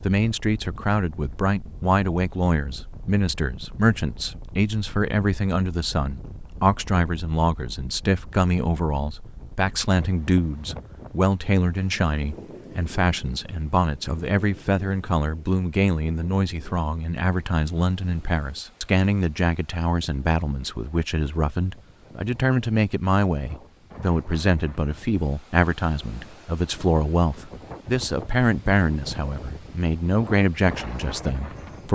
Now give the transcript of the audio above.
The main streets are crowded with bright, wide-awake lawyers, ministers, merchants, agents for everything under the sun, ox drivers and loggers in stiff, gummy overalls, back-slanting dudes, well-tailored and shiny, and fashions and bonnets of every feather and color bloom gaily in the noisy throng and advertise London and Paris. Scanning the jagged towers and battlements with which it is roughened, I determined to make it my way, though it presented but a feeble advertisement of its floral wealth. This apparent barrenness, however, made no great objection just then, for